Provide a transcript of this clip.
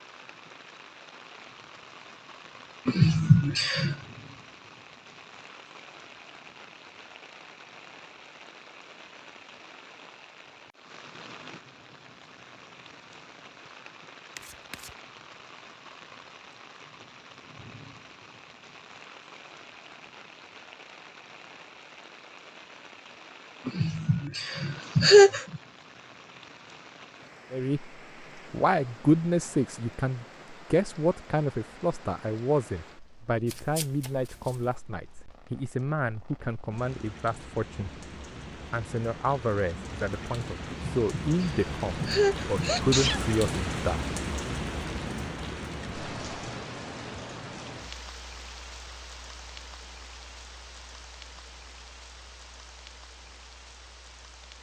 Mary, why goodness sakes you can guess what kind of a fluster I was in by the time midnight come last night. He is a man who can command a vast fortune, and Senor Alvarez is at the point of it. So in they come, but couldn't see us in the dark.